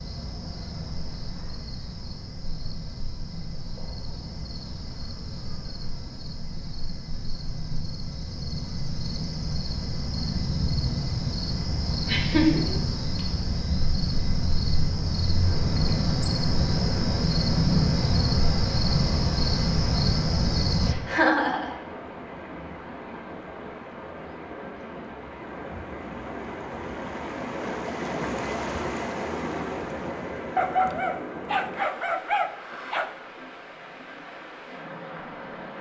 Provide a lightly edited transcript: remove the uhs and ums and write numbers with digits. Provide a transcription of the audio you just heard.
(no speech)